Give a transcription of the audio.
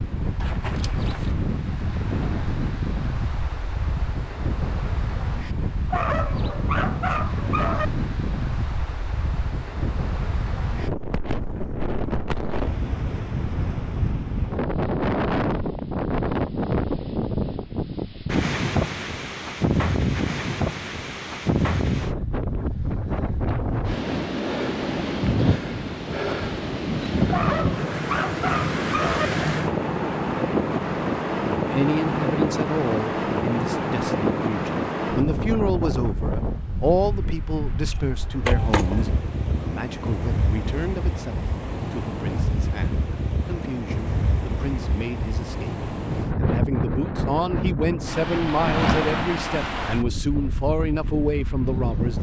Any inhabitants at all in this desolate region. When the funeral was over, all the people dispersed to their homes, and the magical whip returned of itself to the Prince's hand. Confusion, the Prince made his escape, and having the boots on he went 7 miles at every step, and was soon far enough away from the robbers